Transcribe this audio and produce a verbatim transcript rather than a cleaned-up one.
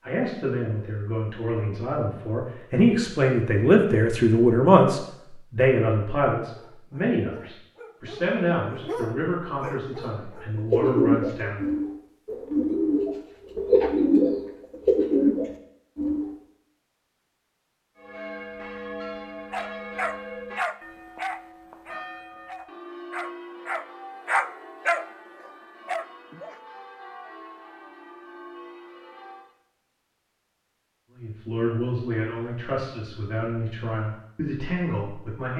I asked the man what they were going to Orleans Island for, and he explained that they lived there through the winter months. They and other pilots, many others. For seven hours, the river conquers the tunnel, and the water runs down. If Lord Wolseley had only trusted us without any trial, through the tangle with my